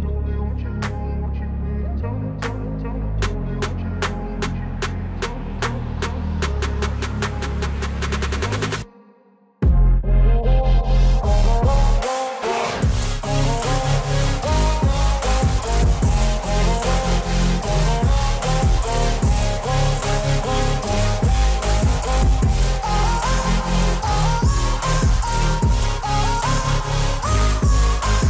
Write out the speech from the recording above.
(no speech)